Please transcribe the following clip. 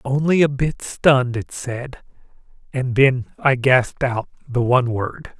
Only a bit stunned, it said. And then I gasped out the one word.